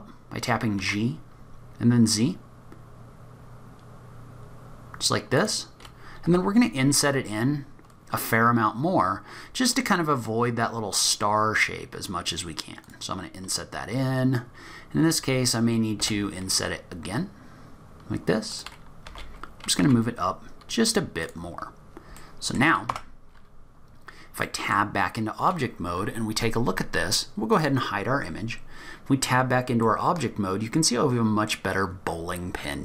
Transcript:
by tapping G and then Z, just like this. And then we're going to inset it in a fair amount more, just to kind of avoid that little star shape as much as we can. So I'm going to inset that in. In this case, I may need to inset it again, like this. I'm just going to move it up just a bit more. So now, if I tab back into object mode and we take a look at this, we'll go ahead and hide our image. If we tab back into our object mode, you can see how we have a much better bowling pin